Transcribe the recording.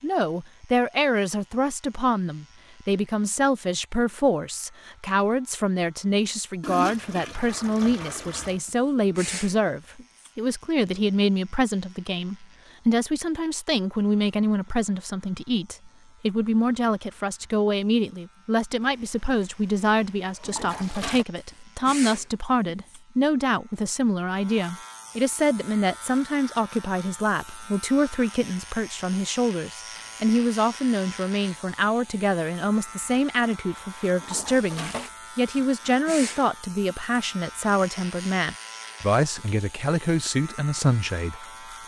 No, their errors are thrust upon them. They become selfish perforce, cowards from their tenacious regard for that personal neatness which they so labor to preserve. It was clear that he had made me a present of the game, and as we sometimes think when we make anyone a present of something to eat, it would be more delicate for us to go away immediately, lest it might be supposed we desired to be asked to stop and partake of it. Tom thus departed, no doubt with a similar idea. It is said that Minette sometimes occupied his lap, with 2 or 3 kittens perched on his shoulders, and he was often known to remain for an hour together in almost the same attitude for fear of disturbing them. Yet he was generally thought to be a passionate, sour-tempered man. Advice, and get a calico suit and a sunshade.